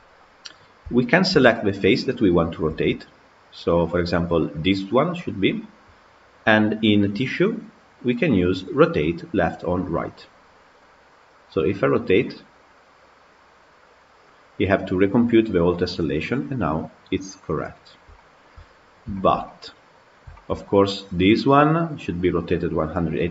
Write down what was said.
We can select the face that we want to rotate. So for example, this one should be. And in tissue, we can use rotate left on right. So if I rotate, you have to recompute the whole tessellation, and now it's correct. But of course, this one should be rotated 180